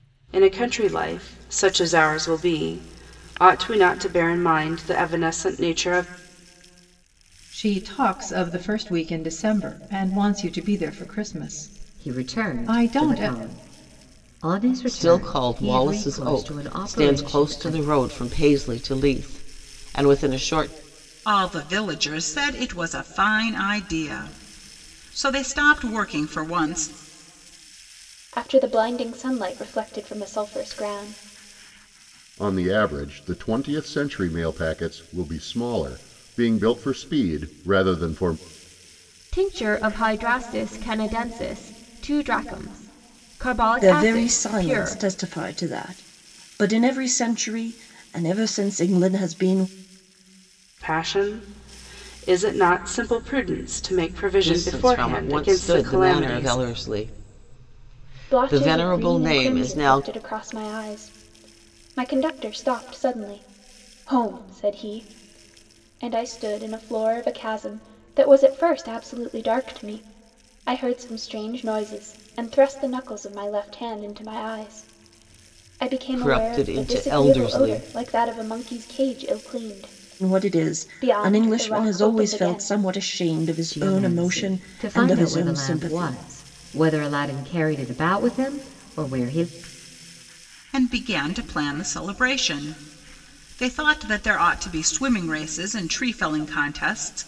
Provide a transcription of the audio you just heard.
In a country life, such as ours will be, ought we not to bear in mind the evanescent nature of... She talks of the first week in December, and wants you to be there for Christmas. He returned. I don't... On his return, still called Wallace's Oak, stands close to the road from Paisley to Leith, and within a short... All the villagers said it was a fine idea, so they stopped working for once. After the blinding sunlight reflected from the sulphurous ground. On the average, the 20th century mail packets will be smaller, being built for speed rather than for... Tincture of Hydrastis canadensis, 2 drachms. Carbolic acid, their very silence testified to that. But in every century, and ever since England has been... Passion? Is it not simple prudence to make provision beforehand against the calamities? The manor of Ellerslie. The venerable name is now... across my eyes. My conductor stopped suddenly. "Home," said he. And I stood in a floor of a chasm that was at first absolutely dark to me. I heard some strange noises, and thrust the knuckles of my left hand into my eyes. I became aware of a disagreeable odor like that of a monkey's cage ill-cleaned. What it is, an Englishman has always felt somewhat ashamed of his own emotion and of his own sympathy. Whether Aladdin carried it about with him, or where he... And began to plan the celebration. They thought that there ought to be swimming races and tree-felling contests,